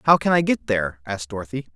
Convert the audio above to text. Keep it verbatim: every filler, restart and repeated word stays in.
How can I get there? Asked Dorothy.